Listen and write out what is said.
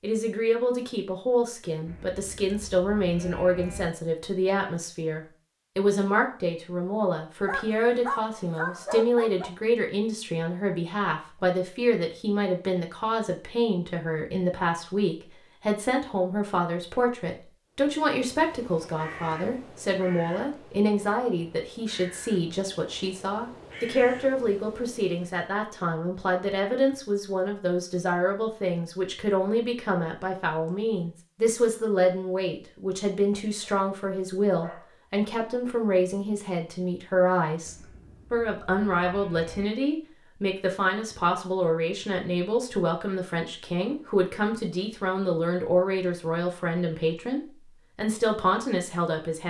It is agreeable to keep a whole skin, but the skin still remains an organ sensitive to the atmosphere. It was a marked day to Romola, for Piero di Cosimo, stimulated to greater industry on her behalf by the fear that he might have been the cause of pain to her in the past week, had sent home her father's portrait. "Don't you want your spectacles, godfather?" said Romola, in anxiety that he should see just what she saw. The character of legal proceedings at that time implied that evidence was one of those desirable things which could only be come at by foul means. This was the leaden weight, which had been too strong for his will, and kept him from raising his head to meet her eyes. Of unrivaled Latinity, make the finest possible oration at Naples to welcome the French king, who had come to dethrone the learned orator's royal friend and patron? And still Pontanus held up his head